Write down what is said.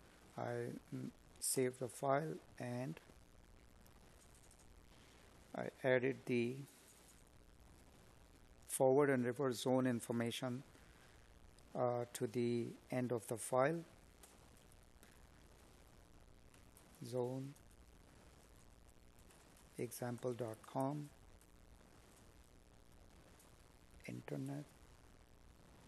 I save the file and I added the forward and reverse zone information to the end of the file. Zone example.com internet